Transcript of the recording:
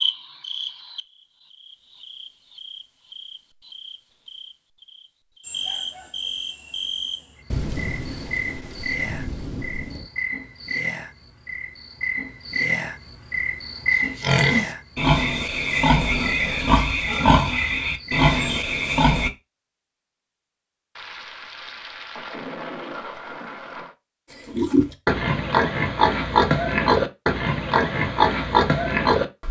(no speech)